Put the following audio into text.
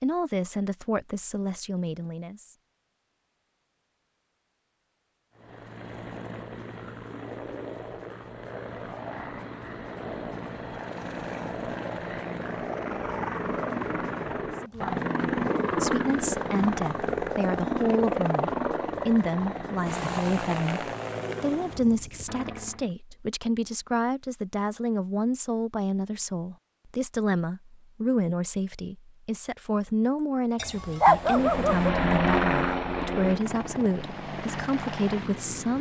in all this and athwart this celestial maidenliness. Sweetness and depth, they are the whole of woman. In them lies the whole of heaven. They lived in this ecstatic state, which can be described as the dazzling of one soul by another soul. This dilemma, ruin or safety, is set forth no more inexorably than any fatality in that life, which, where it is absolute, is complicated with some